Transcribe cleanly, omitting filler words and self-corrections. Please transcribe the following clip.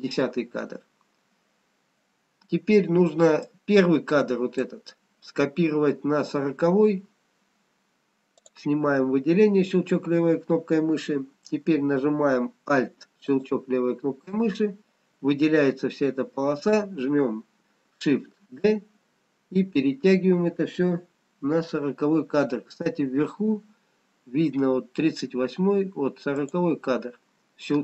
10-й кадр. Теперь нужно первый кадр, вот этот, скопировать на 40-й. Снимаем выделение, щелчок левой кнопкой мыши. Теперь нажимаем Alt, щелчок левой кнопкой мыши. Выделяется вся эта полоса. Жмем Shift-D и перетягиваем это все на 40-й кадр. Кстати, вверху видно вот 38-й, вот 40-й кадр.